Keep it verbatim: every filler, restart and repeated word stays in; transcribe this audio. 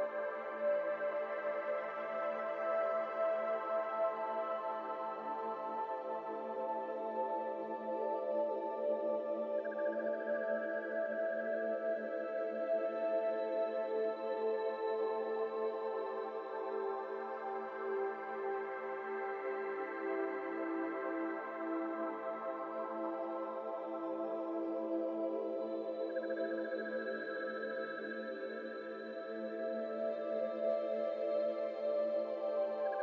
(no speech)